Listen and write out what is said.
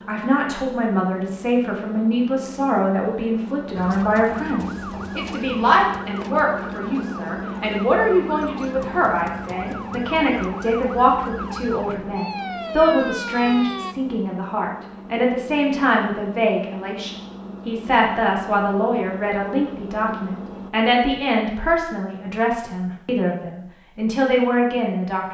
I've not told my mother to save her from the needless sorrow that would be inflicted on her by her friends." "It's to be life and work for you, sir. And what are you going to do with her, I say?" Mechanically David walked with the two older men, filled with a strange sinking of the heart, and at the same time with a vague elation. He sat thus while the lawyer read a lengthy document, and at the end personally addressed him, neither of them, until they were again in the doctor's